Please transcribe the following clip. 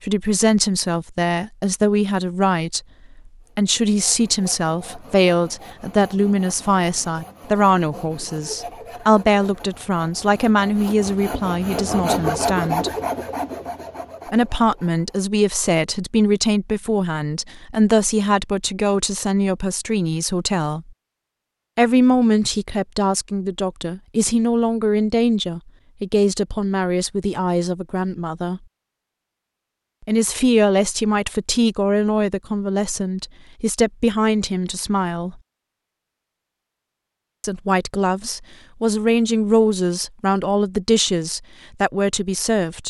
Should he present himself there as though he had a right? And should he seat himself, veiled, at that luminous fireside? There are no horses. Albert looked at Franz like a man who hears a reply he does not understand. An apartment, as we have said, had been retained beforehand, and thus he had but to go to Signor Pastrini's hotel. Every moment he kept asking the doctor, "Is he no longer in danger?" He gazed upon Marius with the eyes of a grandmother. In his fear lest he might fatigue or annoy the convalescent, he stepped behind him to smile. And white gloves was arranging roses round all of the dishes that were to be served.